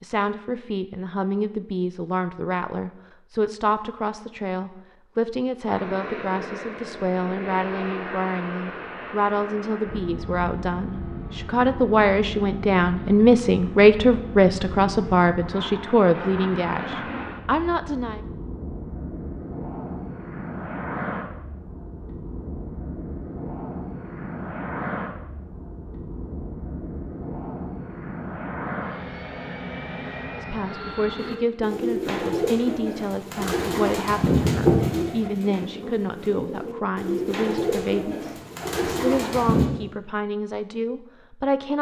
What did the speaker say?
The sound of her feet and the humming of the bees alarmed the rattler, so it stopped across the trail, lifting its head above the grasses of the swale and rattling inquiringly, rattled until the bees were outdone. She caught at the wire as she went down, and missing, raked her wrist across a barb until she tore a bleeding gash. I'm not denying. Before she could give Duncan and Freckles any detailed account of what had happened to her. Even then, she could not do it without crying as the least of her babies. It is wrong to keep repining as I do, but I cannot